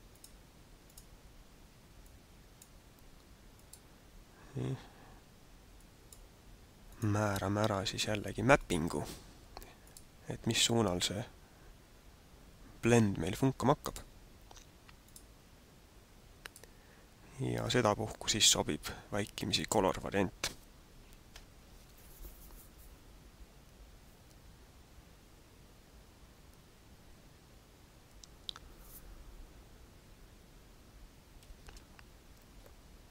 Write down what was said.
Määrame ära siis jällegi mappingu, et mis suunal see blend meil funkama hakkab. Ja sedapuhku siis sobib vaikimisi color variant.